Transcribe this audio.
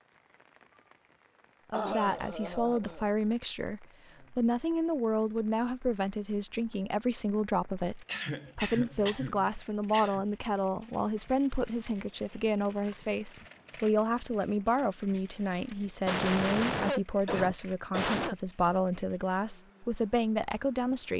of that as he swallowed the fiery mixture, but nothing in the world would now have prevented his drinking every single drop of it. Puffin filled his glass from the bottle and the kettle, while his friend put his handkerchief again over his face. "Well, you'll have to let me borrow from you tonight," he said genially, as he poured the rest of the contents of his bottle into the glass. With a bang that echoed down the street,